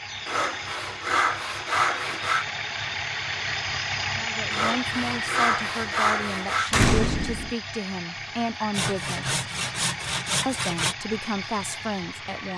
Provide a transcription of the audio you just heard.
Once more said to her guardian that she wished to speak to him, and on business. As then to become fast friends at once.